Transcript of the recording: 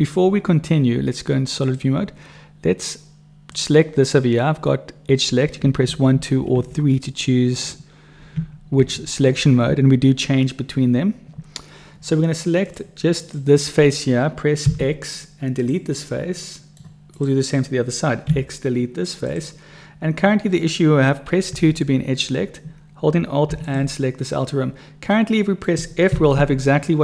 Before we continue, let's go in solid view mode. Let's select this over here. I've got edge select. You can press 1, 2, or 3 to choose which selection mode, and we do change between them. So we're going to select just this face here, press X and delete this face. We'll do the same to the other side, X, delete this face. And currently the issue I have, press 2 to be in edge select, hold in Alt and select this outer rim. Currently if we press F, we'll have exactly what